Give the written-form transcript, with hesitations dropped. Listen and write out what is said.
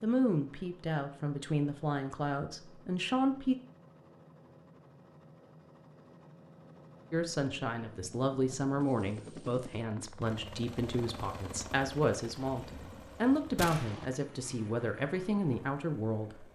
The moon peeped out from between the flying clouds, and shone pure sunshine of this lovely summer morning, with both hands plunged deep into his pockets, as was his wont, and looked about him as if to see whether everything in the outer world